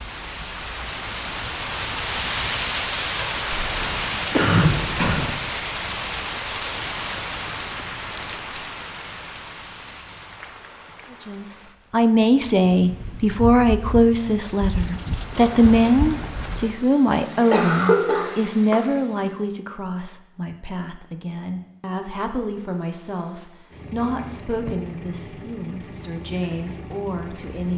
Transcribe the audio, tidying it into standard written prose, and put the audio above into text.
I may say, before I close this letter, that the man to whom I owe them is never likely to cross my path again. I have, happily for myself, not spoken of this feeling to Sir James or to any